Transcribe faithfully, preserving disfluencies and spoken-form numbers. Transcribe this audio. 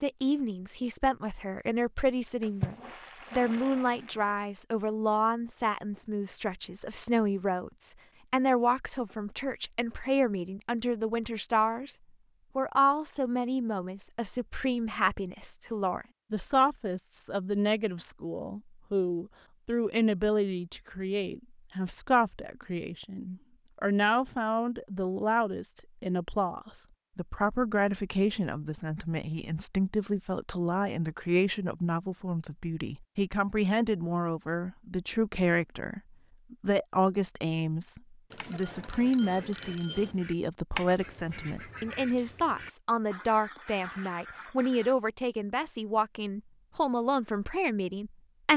The evenings he spent with her in her pretty sitting room, their moonlight drives over lawn, satin smooth stretches of snowy roads, and their walks home from church and prayer meeting under the winter stars, were all so many moments of supreme happiness to Lauren. The sophists of the negative school, who, through inability to create, have scoffed at creation, are now found the loudest in applause. The proper gratification of the sentiment he instinctively felt to lie in the creation of novel forms of beauty. He comprehended, moreover, the true character, the august aims, the supreme majesty and dignity of the poetic sentiment. In, in his thoughts on the dark, damp night when he had overtaken Bessie walking home alone from prayer meeting,